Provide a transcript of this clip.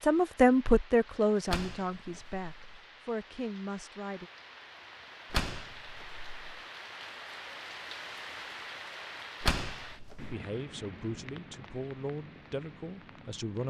Some of them put their clothes on the donkey's back, for a king must ride it. Behave so brutally to poor Lord Delacour as to run